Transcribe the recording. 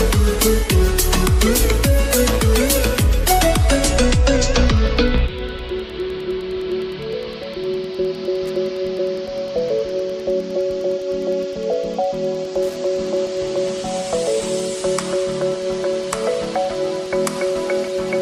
(no speech)